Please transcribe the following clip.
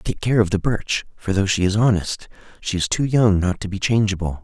Take care of the birch, for though she is honest, she is too young not to be changeable.